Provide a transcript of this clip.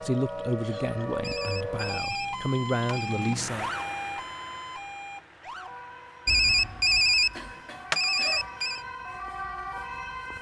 as he looked over the gangway and bow, coming round on the lee side.